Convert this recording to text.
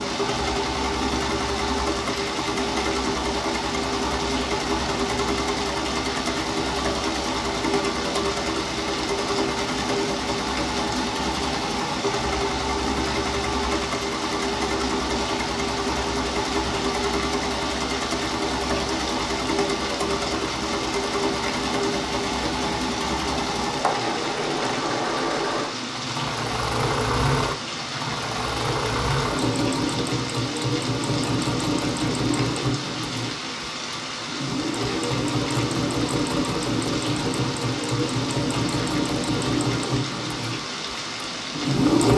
(no speech)